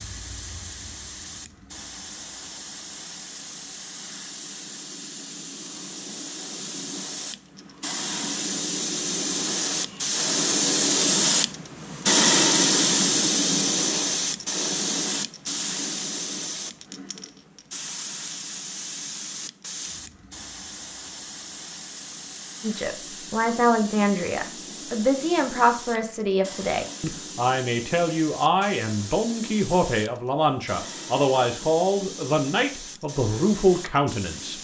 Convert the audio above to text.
Egypt. Why is Alexandria? A busy and prosperous city of today. I may tell you I am Don Quixote of La Mancha, otherwise called the Knight of the Rueful Countenance.